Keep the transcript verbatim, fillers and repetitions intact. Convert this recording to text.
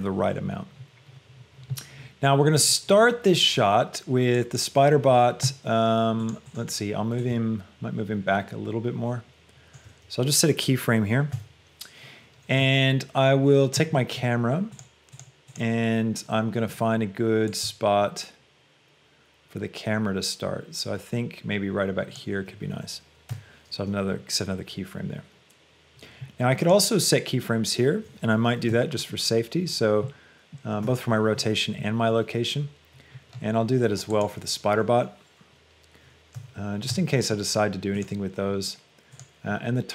the right amount. Now we're going to start this shot with the spider bot. Um, let's see, I'll move him, might move him back a little bit more. So I'll just set a keyframe here. And I will take my camera and I'm going to find a good spot for the camera to start. So I think maybe right about here could be nice. So another set another keyframe there. Now I could also set keyframes here, and I might do that just for safety. So um, both for my rotation and my location. And I'll do that as well for the spider bot, uh, just in case I decide to do anything with those. Uh, and the